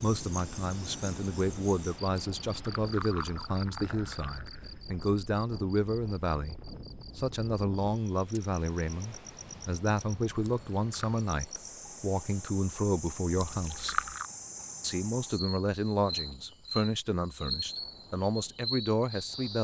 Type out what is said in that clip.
Most of my time was spent in the great wood that rises just above the village and climbs the hillside, and goes down to the river in the valley. Such another long, lovely valley, Raymond, as that on which we looked one summer night, walking to and fro before your house. See, most of them are let in lodgings, furnished and unfurnished, and almost every door has 3 bells